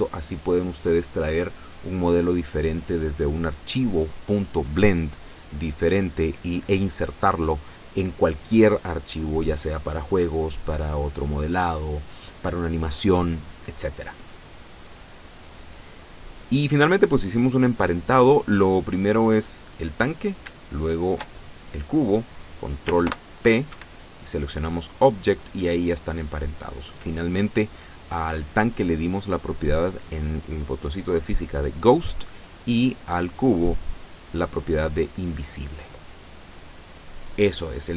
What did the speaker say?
Así pueden ustedes traer un modelo diferente desde un archivo .blend diferente e insertarlo en cualquier archivo, ya sea para juegos, para otro modelado, para una animación, etc. Y finalmente pues hicimos un emparentado. Lo primero es el tanque, luego el cubo, control P, seleccionamos Object y ahí ya están emparentados. Finalmente al tanque le dimos la propiedad en el botoncito de física de Ghost y al cubo la propiedad de invisible. Eso es.